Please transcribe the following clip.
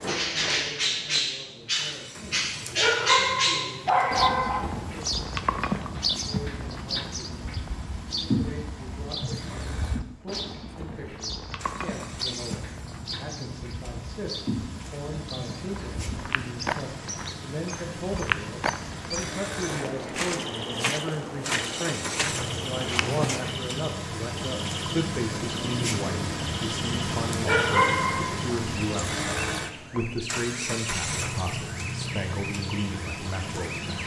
With the straight sun cap deposit, spangled in green like mackerel.